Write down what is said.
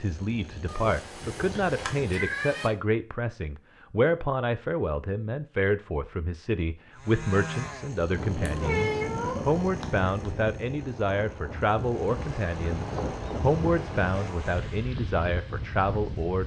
his leave to depart, but could not obtain it except by great pressing. Whereupon I farewelled him, and fared forth from his city, with merchants and other companions, homewards bound without any desire for travel or companions, homewards bound without any desire for travel or